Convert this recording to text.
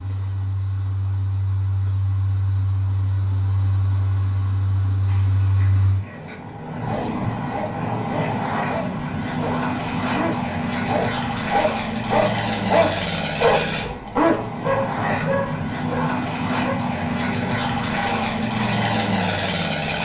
(no speech)